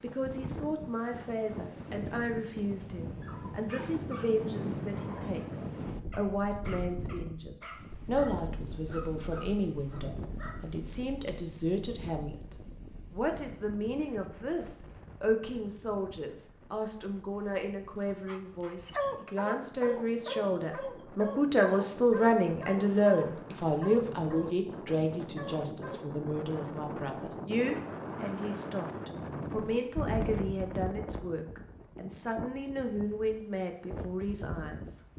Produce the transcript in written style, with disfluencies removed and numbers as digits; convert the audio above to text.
because he sought my favor, and I refused him. And this is the vengeance that he takes, a white man's vengeance. No light was visible from any window, and it seemed a deserted hamlet. What is the meaning of this, O king's soldiers? Asked Umgona in a quavering voice. He glanced over his shoulder. Maputa was still running and alone. If I live, I will yet drag you to justice for the murder of my brother. You? And he stopped, for mental agony had done its work, and suddenly Nahoon went mad before his eyes.